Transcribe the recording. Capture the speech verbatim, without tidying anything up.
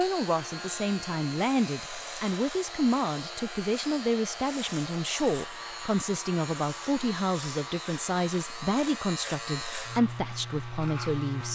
Colonel Ross at the same time landed, and with his command took possession of their establishment on shore, consisting of about forty houses of different sizes, badly constructed and thatched with palmetto leaves.